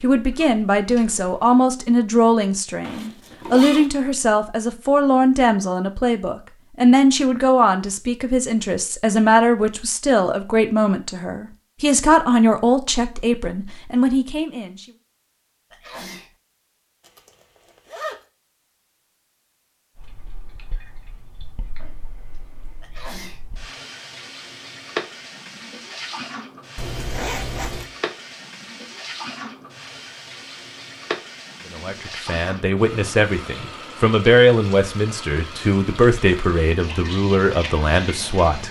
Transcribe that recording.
He would begin by doing so almost in a drolling strain, alluding to herself as a forlorn damsel in a play-book, and then she would go on to speak of his interests as a matter which was still of great moment to her. "He has got on your old checked apron, and when he came in she—" Electric fan, they witness everything, from a burial in Westminster to the birthday parade of the ruler of the land of Swat.